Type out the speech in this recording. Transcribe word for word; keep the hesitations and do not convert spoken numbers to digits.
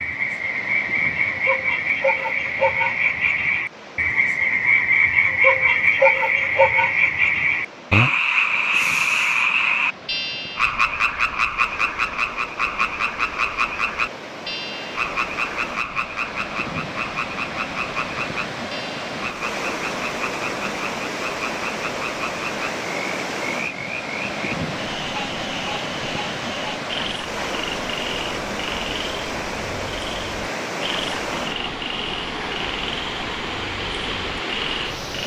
(no speech)